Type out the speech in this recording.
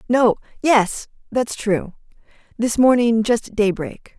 No, yes, that's true. This morning, just at daybreak.